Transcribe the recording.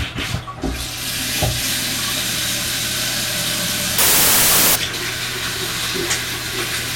(no speech)